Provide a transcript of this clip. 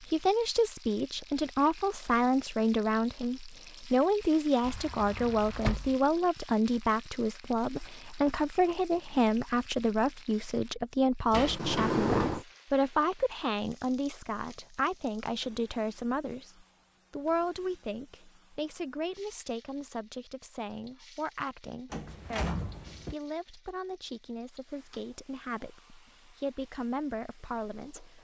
He finished his speech, and an awful silence reigned around him. No enthusiastic ardor welcomed the well-loved Undie back to his club, and comforted him after the rough usage of the unpolished chapel brass. But if I could hang Undie Scott, I think I should deter some others. The world, we think, makes a great mistake on the subject of saying, or acting, very often. He lived but on the cheekiness of his gait and habits. He had become member of Parliament,